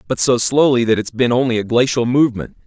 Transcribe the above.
but so slowly that it's been only a glacial movement.